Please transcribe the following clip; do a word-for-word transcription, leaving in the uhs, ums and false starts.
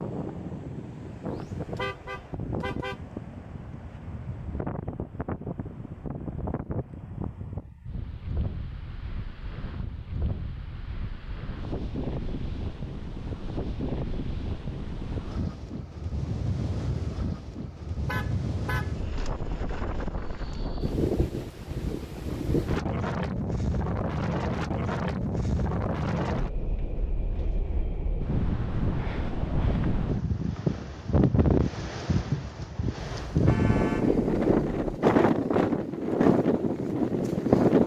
(no speech)